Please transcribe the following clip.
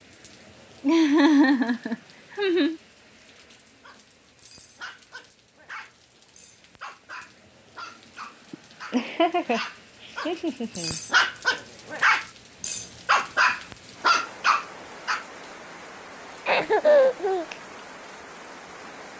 (no speech)